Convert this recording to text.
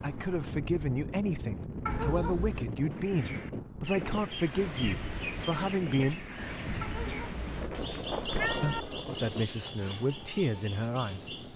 I could have forgiven you anything, however wicked you'd been. But I can't forgive you for having been... said Mrs. Snow with tears in her eyes.